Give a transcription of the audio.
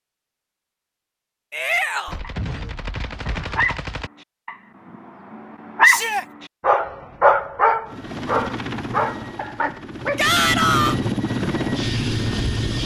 Ew! Shit! Got him!